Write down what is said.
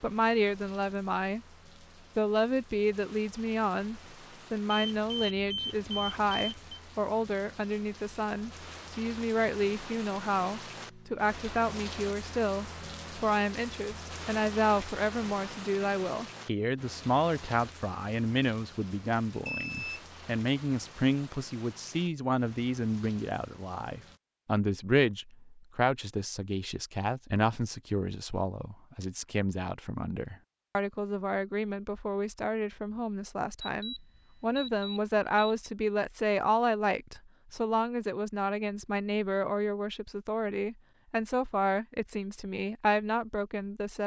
but mightier than Love am I, though Love it be that leads me on, then mine no lineage is more high, or older underneath the sun. To use me rightly few know how, to act without me fewer still, for I am Interest, and I vow for evermore to do thy will." Here the smaller trout fry and minnows would be gambolling, and making a spring pussy would seize one of these and bring it out alive. On this bridge crouches this sagacious cat, and often secures a swallow as it skims out from under. Articles of our agreement before we started from home this last time. One of them was that I was to be let say all I liked, so long as it was not against my neighbour or your worship's authority, and so far, it seems to me, I have not broken the said